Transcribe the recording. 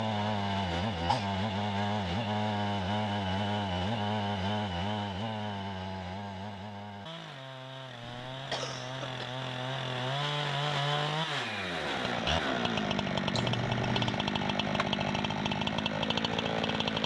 (no speech)